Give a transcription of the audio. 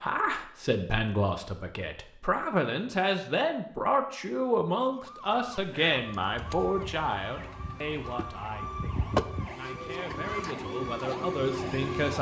"Ha!" said Pangloss to Paquette, "Providence has then brought you amongst us again, my poor child." "Say what I think, I care very little whether others think as